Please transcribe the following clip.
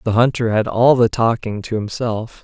The hunter had all the talking to himself.